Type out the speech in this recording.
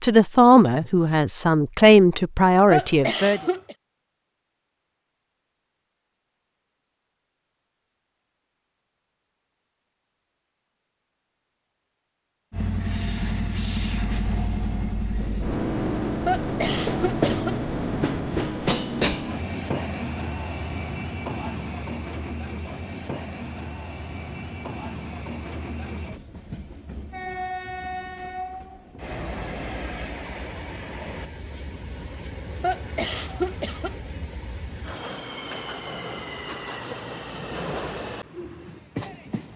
to the farmer who has some claim to priority of burden.